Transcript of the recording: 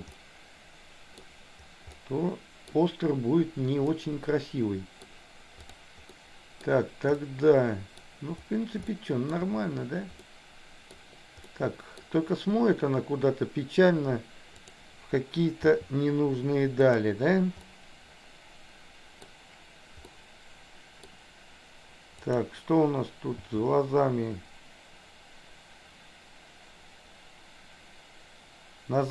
то постер будет не очень красивый. Так, тогда, ну, в принципе, что, нормально, да? Так, только смотрит она куда-то печально в какие-то ненужные дали, да? Так, что у нас тут с глазами?